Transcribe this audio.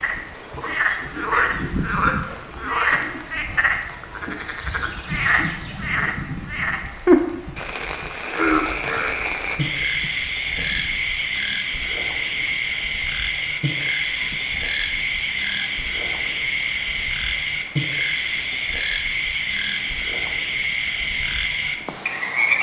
(no speech)